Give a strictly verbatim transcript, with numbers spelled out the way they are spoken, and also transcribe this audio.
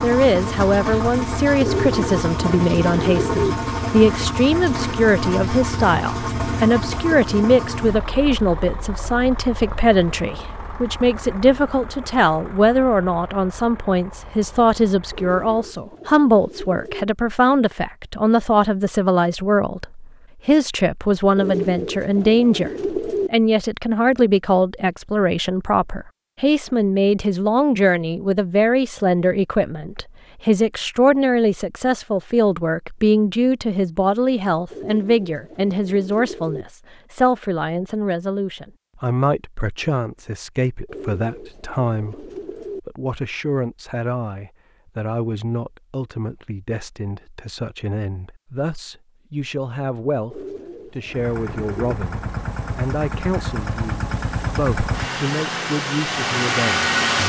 There is, however, one serious criticism to be made on Hastings: the extreme obscurity of his style, an obscurity mixed with occasional bits of scientific pedantry, which makes it difficult to tell whether or not on some points his thought is obscure also. Humboldt's work had a profound effect on the thought of the civilized world. His trip was one of adventure and danger, and yet it can hardly be called exploration proper. Haseman made his long journey with a very slender equipment, his extraordinarily successful fieldwork being due to his bodily health and vigor and his resourcefulness, self-reliance and resolution. I might perchance escape it for that time, but what assurance had I that I was not ultimately destined to such an end? Thus you shall have wealth to share with your Robin, and I counsel you both to make good use of your days.